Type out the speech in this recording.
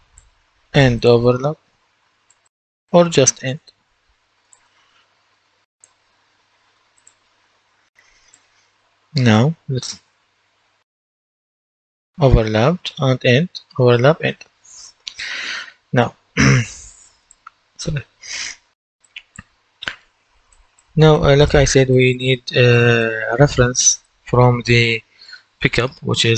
end overlap or just end. Now let's overlapped and end, overlap, end. Now sorry. Now like I said, we need a reference from the pickup, which is